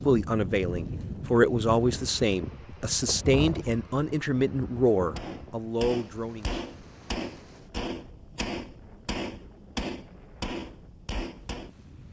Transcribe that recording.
equally unavailing, for it was always the same, a sustained and unintermittent roar, a low, droning